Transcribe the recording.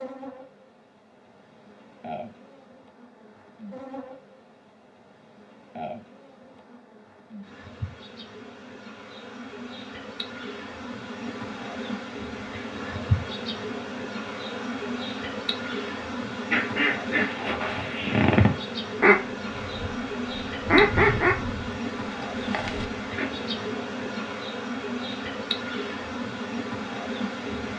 (no speech)